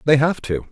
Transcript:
They have to.